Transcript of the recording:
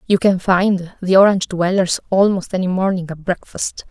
You can find the orange dwellers almost any morning at breakfast.